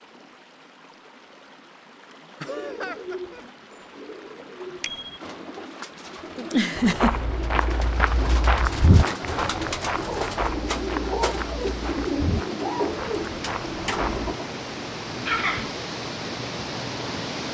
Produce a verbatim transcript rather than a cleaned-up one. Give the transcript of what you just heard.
(no speech)